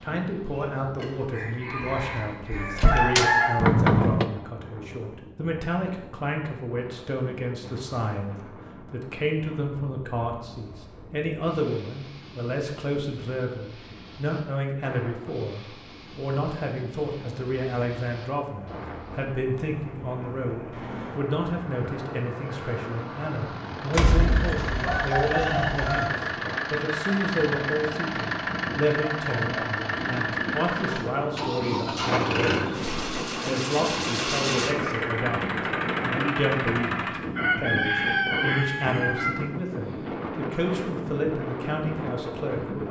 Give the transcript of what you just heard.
"Kindly pour out the water for me to wash now, please," Darya Alexandrovna cut her short. The metallic clank of a whetstone against the scythe that came to them from the cart ceased. Any other woman, a less close observer, not knowing Anna before, or not having thought as Darya Alexandrovna had been thinking on the road, would not have noticed anything special in Anna, always important or at her house. But as soon as they were all seated, Levin turned and looked at her. "What's this wild story about transference? There's lots to be told Alexey about it, and you don't believe it." The carriage, in which Anna was sitting with them, the coachman Philip and the counting house clerk were